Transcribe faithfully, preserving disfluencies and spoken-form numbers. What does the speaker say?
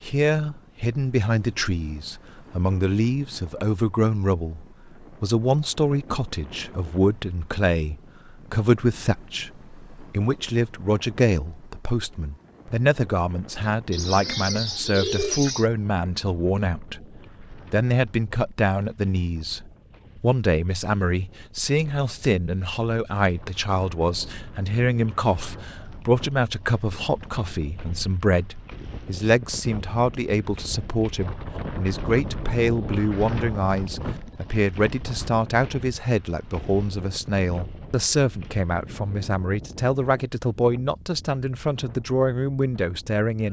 Here, hidden behind the trees, among the leaves of overgrown rubble, was a one-storey cottage of wood and clay, covered with thatch, in which lived Roger Gale, the postman. The nether garments had, in like manner, served a full-grown man till worn out. Then they had been cut down at the knees. One day Miss Amory, seeing how thin and hollow-eyed the child was, and hearing him cough, brought him out a cup of hot coffee and some bread. His legs seemed hardly able to support him, and his great pale blue wandering eyes appeared ready to start out of his head like the horns of a snail. The servant came out from Miss Amory to tell the ragged little boy not to stand in front of the drawing-room window staring in.